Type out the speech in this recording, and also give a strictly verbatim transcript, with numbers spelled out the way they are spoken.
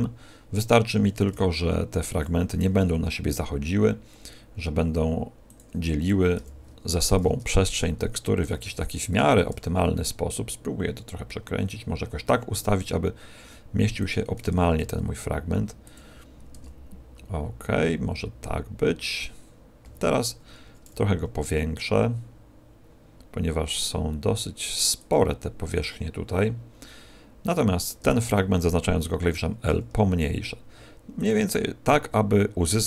Wystarczy mi tylko, że te fragmenty nie będą na siebie zachodziły, że będą dzieliły ze sobą przestrzeń tekstury w jakiś taki w miarę optymalny sposób. Spróbuję to trochę przekręcić, może jakoś tak ustawić, aby mieścił się optymalnie ten mój fragment. Ok, może tak być. Teraz trochę go powiększę, ponieważ są dosyć spore te powierzchnie tutaj. Natomiast ten fragment, zaznaczając go klawiszem L, pomniejszę. Mniej więcej tak, aby uzyskać